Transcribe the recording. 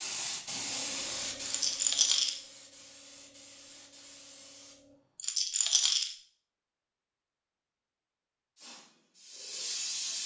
(no speech)